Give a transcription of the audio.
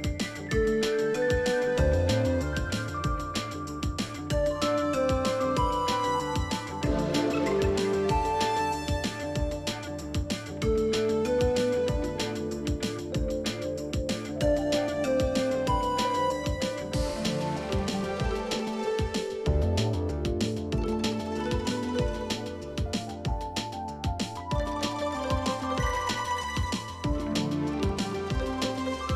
(no speech)